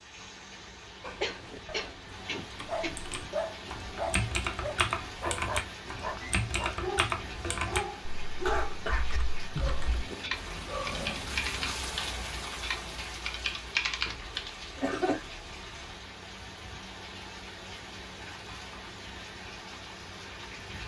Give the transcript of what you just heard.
(no speech)